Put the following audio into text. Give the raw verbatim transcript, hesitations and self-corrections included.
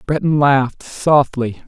Breton laughed softly.